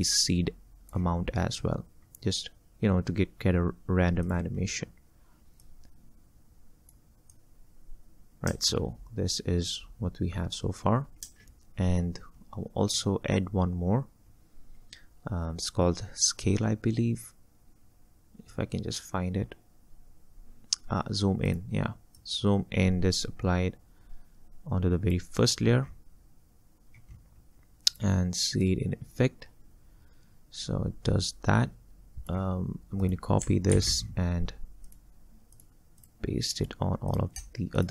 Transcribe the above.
seed amount as well, just to get a random animation. Right, so this is what we have so far, and I'll also add one more. It's called scale, I believe, if I can just find it. Zoom in, yeah, zoom in. This applied onto the very first layer and see it in effect. So it does that. I'm going to copy this and paste it on all of the other